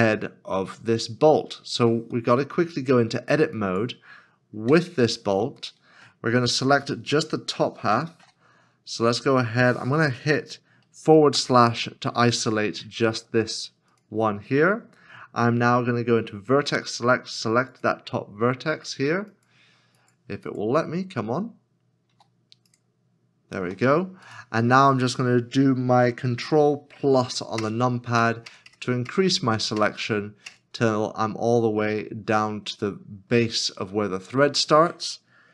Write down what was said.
head of this bolt. So we've got to quickly go into edit mode with this bolt. We're going to select just the top half. So let's go ahead. I'm going to hit / to isolate just this one here. I'm now going to go into vertex select that top vertex here. If it will let me, come on. There we go. And now I'm just going to do my Control+ on the numpad to increase my selection till I'm all the way down to the base of where the thread starts.